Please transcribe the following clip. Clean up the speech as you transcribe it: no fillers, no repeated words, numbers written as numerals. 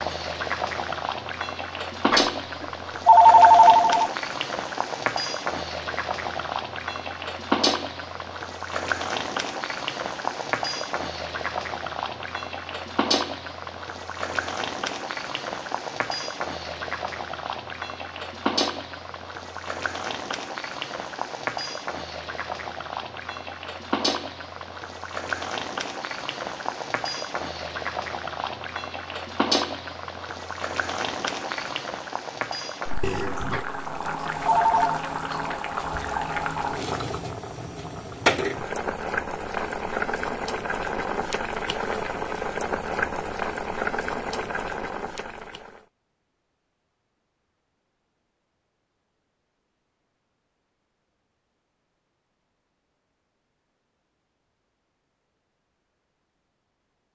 (no speech)